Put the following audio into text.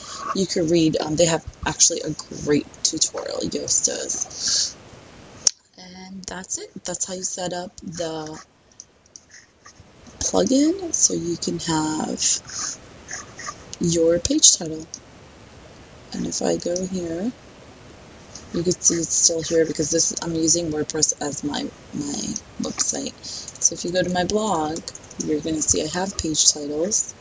you could read. They have actually a great tutorial, Yoast does. And that's it. That's how you set up the plugin so you can have your page title. And if I go here, you can see it's still here because I'm using WordPress as my website. So if you go to my blog, you're going to see I have page titles.